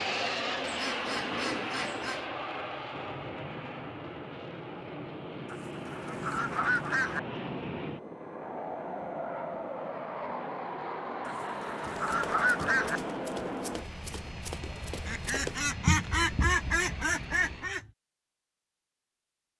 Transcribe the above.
(no speech)